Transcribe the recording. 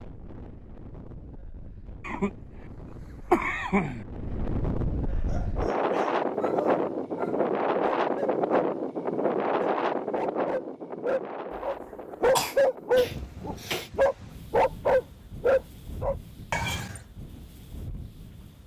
(no speech)